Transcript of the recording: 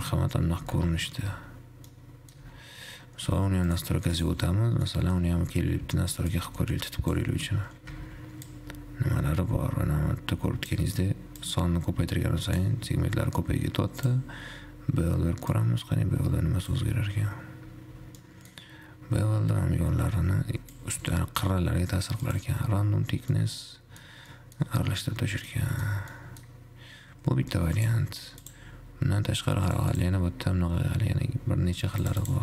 Hammadan ko'rinishdi. Misol uni ham nastroykasiga o'tamiz. Masalan, uni ham kelibdi nastroyka qilib ko'raylik, tutib ko'raylik uchun. Nimalari bor va nimalarni ko'rayotganingizda sonni ko'paytirgan sayin segmentlar ko'payib ketyapti. Bevellar ko'ramiz, qani bevellar nima o'zgarar ekan. Bevellar ham yo'llarini ustidan qirralarga ta'sir qilar ekan. Random thickness aralashtirib tashirgan. Bu bitta variant. Bundan tashqari yana bu yerda bir necha xillari bor.